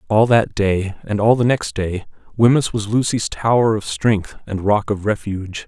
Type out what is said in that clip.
All that day, and all the next day, Wemyss was Lucy's tower of strength and rock of refuge.